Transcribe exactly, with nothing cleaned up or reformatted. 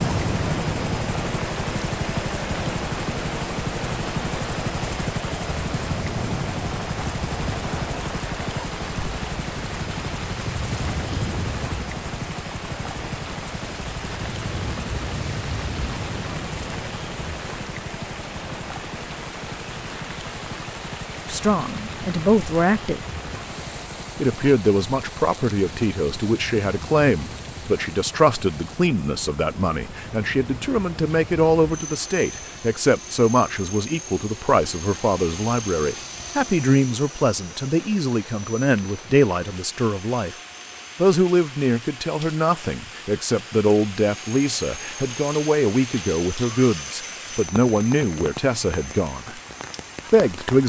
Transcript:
strong, and both were active. It appeared there was much property of Tito's to which she had a claim, but she distrusted the cleanness of that money, and she had determined to make it all over to the state, except so much as was equal to the price of her father's library. Happy dreams were pleasant, and they easily come to an end with daylight and the stir of life. Those who lived near could tell her nothing, except that old deaf Lisa had gone away a week ago with her goods, but no one knew where Tessa had gone. Begged to